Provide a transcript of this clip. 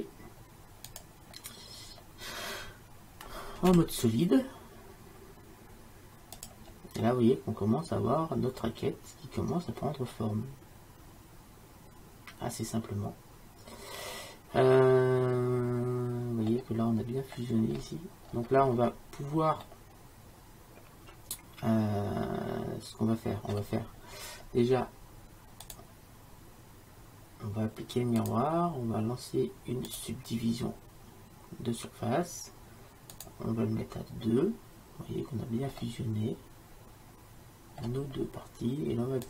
en mode solide. Et là, vous voyez qu'on commence à voir notre raquette qui commence à prendre forme. Assez simplement. Vous voyez que là, on a bien fusionné ici. Donc là, on va pouvoir... ce qu'on va faire, déjà, on va appliquer le miroir, on va lancer une subdivision de surface, on va le mettre à 2, vous voyez qu'on a bien fusionné nos deux parties, et là on va